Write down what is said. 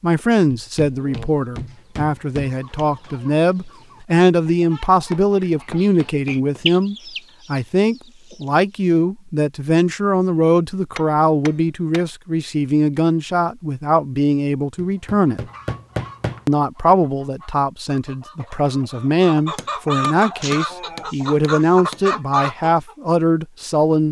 "My friends," said the reporter, after they had talked of Neb and of the impossibility of communicating with him, "I think, like you, that to venture on the road to the corral would be to risk receiving a gunshot without being able to return it. Not probable that Top scented the presence of man, for in that case he would have announced it by half-uttered, sullen